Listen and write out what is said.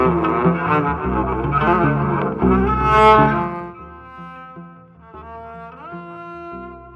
(no speech)